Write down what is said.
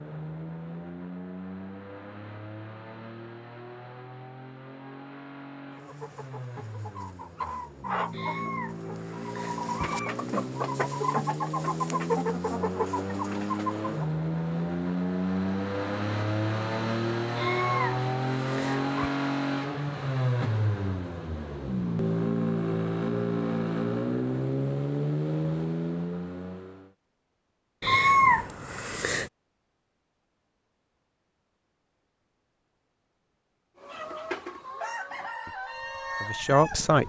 Of a sharp sight